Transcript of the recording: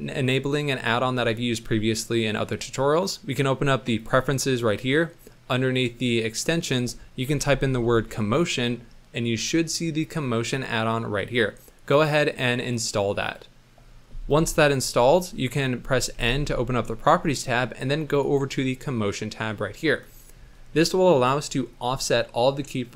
enabling an add-on that I've used previously in other tutorials. We can open up the preferences right here. Underneath the extensions, you can type in the word commotion and you should see the commotion add-on right here. Go ahead and install that. Once that's installed, you can press N to open up the properties tab and then go over to the commotion tab right here. This will allow us to offset all the keyframes